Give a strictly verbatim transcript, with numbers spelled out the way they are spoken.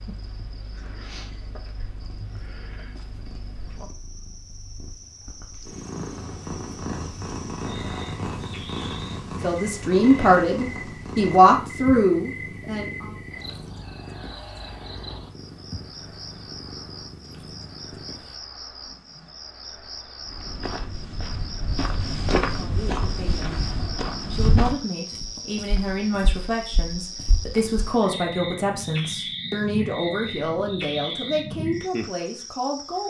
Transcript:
So the stream parted. He walked through and she would not admit, even in her inmost reflections, that this was caused by Gilbert's absence. Journeyed over hill and dale till they came to a place called Gold.